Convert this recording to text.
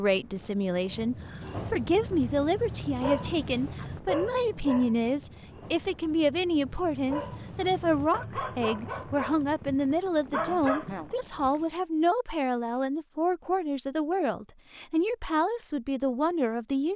Great dissimulation. Forgive me the liberty I have taken, but my opinion is, if it can be of any importance, that if a roc's egg were hung up in the middle of the dome, this hall would have no parallel in the 4 quarters of the world, and your palace would be the wonder of the universe.